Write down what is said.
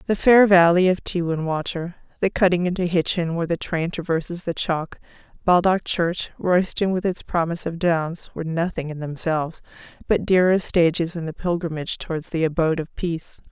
The fair valley of Tewan Water, the cutting into Hitchin where the train traverses the chalk, Baldock Church, Royston with its promise of downs, were nothing in themselves, but dearer stages in the pilgrimage towards the abode of peace.